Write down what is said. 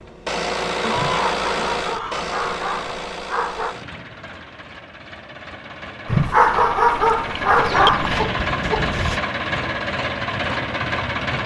(no speech)